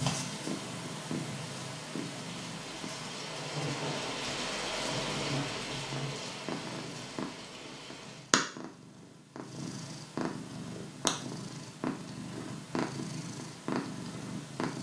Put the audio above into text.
(no speech)